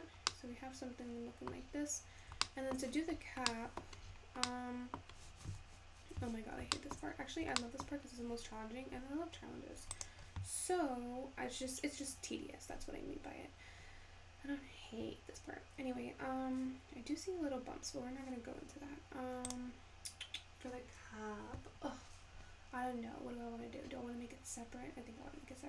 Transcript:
So we have something looking like this. And then to do the cap, oh my god, I hate this part. Actually, I love this part because it's the most challenging, and I love challenges. So it's just tedious. That's what I mean by it. I don't hate this part. Anyway, I do see little bumps, but we're not gonna go into that. For the cap, I don't know. What do I want to do? Do I want to make it separate? I think I want to make it